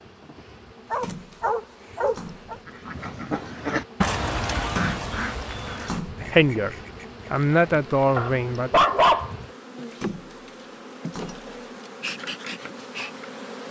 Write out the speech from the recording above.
Anger. I'm not at all vain, but